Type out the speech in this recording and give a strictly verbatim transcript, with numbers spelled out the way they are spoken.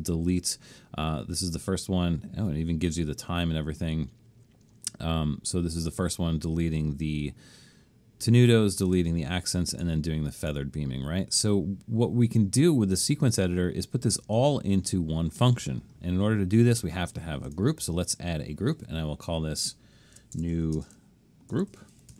delete. Uh, this is the first one. Oh, it even gives you the time and everything. Um, so this is the first one, deleting the tenutos, deleting the accents, and then doing the feathered beaming, right? So what we can do with the sequence editor is put this all into one function. And in order to do this, we have to have a group. So let's add a group, and I will call this new group.